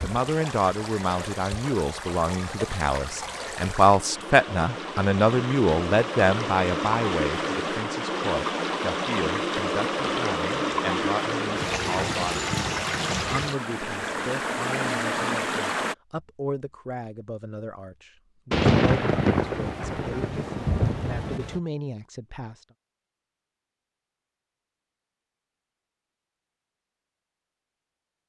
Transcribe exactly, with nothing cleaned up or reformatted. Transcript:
The mother and daughter were mounted on mules belonging to the palace, and whilst Fetnah on another mule led them by a byway to the prince's court, Jaafar conducted Rani and brought him into tall water. And onward we passed their flying up o'er the crag above another arch, which after the two maniacs had passed.